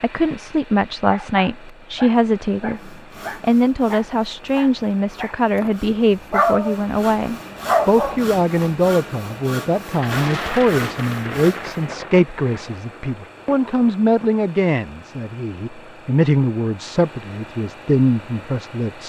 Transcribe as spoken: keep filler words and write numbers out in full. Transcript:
I couldn't sleep much last night." She hesitated, and then told us how strangely Mister Cutter had behaved before he went away. Both Huragan and Dolokhov were at that time notorious among the aches and scapegraces of people. "No one comes meddling again," said he, emitting the words separately through his thin, compressed lips.